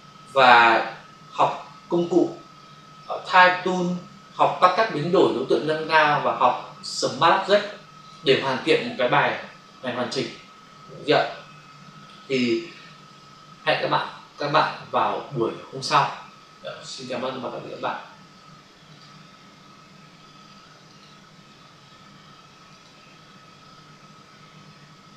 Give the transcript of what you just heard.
và học công cụ, Type Tool, học các biến đổi đối tượng nâng cao và học Smart Object để hoàn thiện một cái bài hoàn chỉnh. Thì hẹn các bạn vào buổi hôm sau. Xin cảm ơn và tạm biệt các bạn.